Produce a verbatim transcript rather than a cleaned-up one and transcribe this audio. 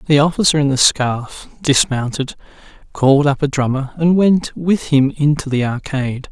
The officer in the scarf dismounted, called up a drummer and went with him into the arcade.